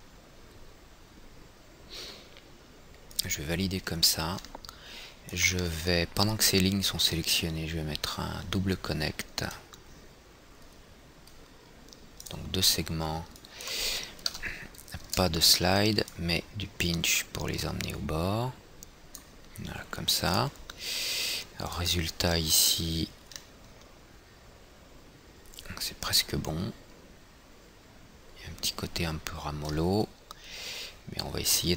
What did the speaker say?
Je vais valider comme ça. Je vais, pendant que ces lignes sont sélectionnées, je vais mettre un double connect. Donc 2 segments. Pas de slide, mais du pinch pour les emmener au bord. Voilà, comme ça. Alors, résultat ici, c'est presque bon. Il y a un petit côté un peu ramollo, mais on va essayer